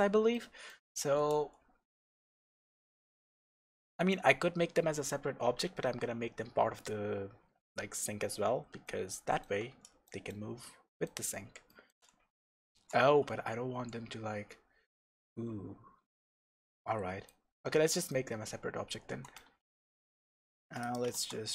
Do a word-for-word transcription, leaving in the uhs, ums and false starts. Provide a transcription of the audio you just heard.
I believe. So I mean, I could make them as a separate object, but I'm gonna make them part of the like sink as well, because that way they can move with the sink. Oh, but I don't want them to like, ooh, all right. Okay, let's just make them a separate object then. Uh, let's just